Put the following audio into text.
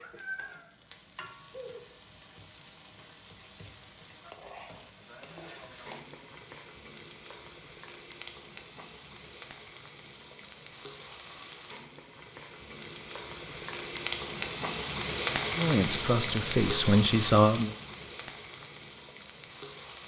Lance crossed her face when she saw him.